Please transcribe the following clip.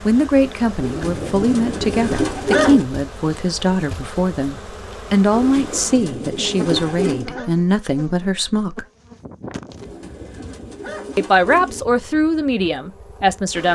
When the great company were fully met together, the king led forth his daughter before them, and all might see that she was arrayed in nothing but her smock. By raps or through the medium? asked Mr. Dunn.